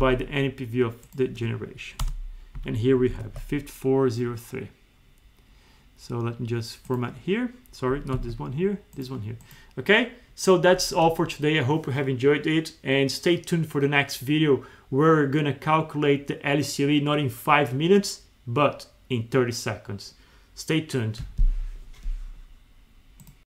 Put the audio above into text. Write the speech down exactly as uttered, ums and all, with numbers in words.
by the N P V of the generation. And here we have fifty-four zero three. So let me just format here. Sorry, not this one here, this one here. Okay, so that's all for today. I hope you have enjoyed it, and stay tuned for the next video where we're gonna calculate the L C O E not in five minutes, but in thirty seconds. Stay tuned.